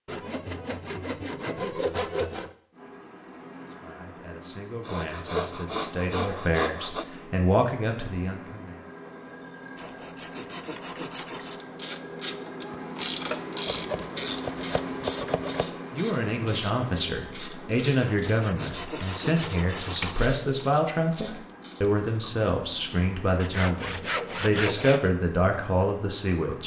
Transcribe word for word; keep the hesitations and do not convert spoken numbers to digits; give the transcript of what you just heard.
Satisfied at a single glance as to the state of affairs, and walking up to the young commander. You are an English officer, agent of your government, and sent here to suppress this vile traffic? They were themselves screened by the jungle. They discovered the dark hull of the Sea Witch.